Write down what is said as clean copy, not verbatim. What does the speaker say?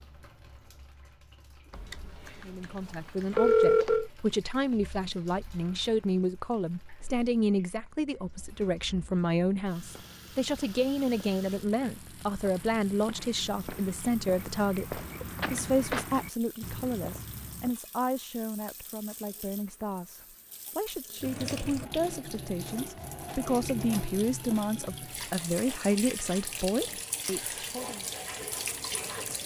Came in contact with an object, which a timely flash of lightning showed me was a column, standing in exactly the opposite direction from my own house. They shot again and again, and at length, Arthur à Bland lodged his shaft in the centre of the target. His face was absolutely colourless, and his eyes shone out from it like burning stars. Why should she disappoint those expectations? Because of the imperious demands of a very highly excited boy?